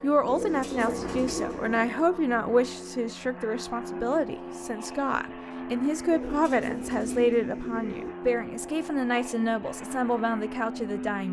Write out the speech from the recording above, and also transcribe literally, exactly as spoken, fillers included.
You are old enough now to do so, and I hope you not wish to shirk the responsibility, since God, in his good providence, has laid it upon you. Bearing escape from the knights and nobles assembled round the couch of the dying